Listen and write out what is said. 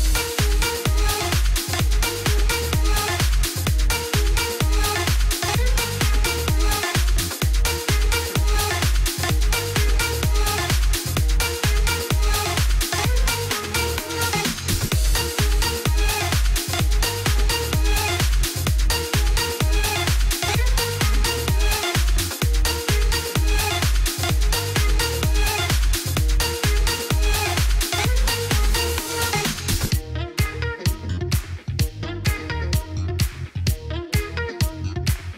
(no speech)